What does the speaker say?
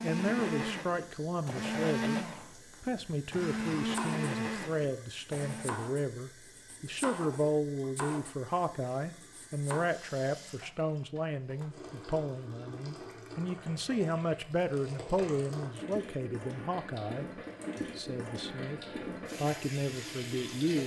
And there we strike Columbus River. Pass me 2 or 3 skeins of thread to stand for the river. The sugar bowl will do for Hawkeye, and the rat trap for Stone's Landing, Napoleon I mean. And you can see how much better Napoleon is located than Hawkeye, said the smith. I could never forget you.